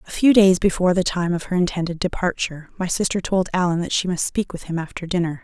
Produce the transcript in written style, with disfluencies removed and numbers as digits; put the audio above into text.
A few days before the time of her intended departure, my sister told Alan that she must speak with him after dinner.